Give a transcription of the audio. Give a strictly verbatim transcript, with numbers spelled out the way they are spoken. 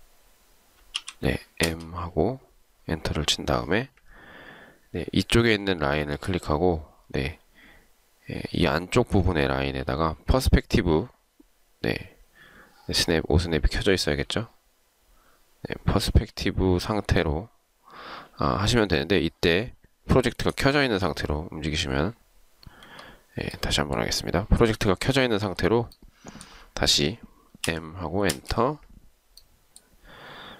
네, M 하고 엔터를 친 다음에 네, 이쪽에 있는 라인을 클릭하고 네, 이 안쪽 부분의 라인에다가 퍼스펙티브 네, 스냅, 오스냅이 켜져 있어야겠죠? 네, 퍼스펙티브 상태로 아, 하시면 되는데 이때 프로젝트가 켜져 있는 상태로 움직이시면 네, 다시 한번 하겠습니다. 프로젝트가 켜져 있는 상태로 다시 M 하고 엔터